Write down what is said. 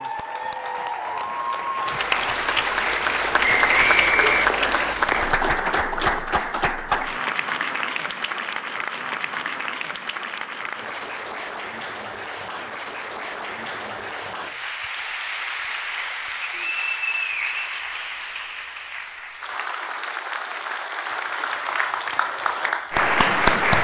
(no speech)